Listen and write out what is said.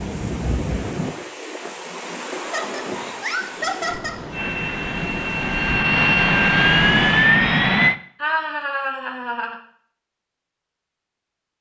Hahaha.